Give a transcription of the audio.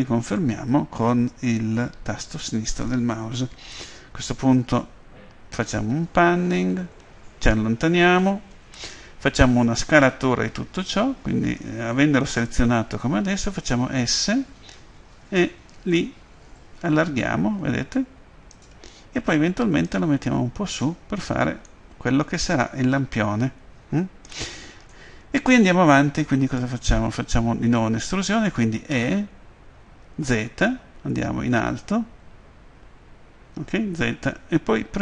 Confermiamo con il tasto sinistro del mouse. A questo punto facciamo un panning, ci allontaniamo, facciamo una scalatura di tutto ciò, quindi avendolo selezionato come adesso facciamo S e lì allarghiamo, vedete? E poi eventualmente lo mettiamo un po' su per fare quello che sarà il lampione. E qui andiamo avanti, quindi cosa facciamo? Facciamo di nuovo un'estrusione, quindi E, Z, andiamo in alto, ok, Z, e poi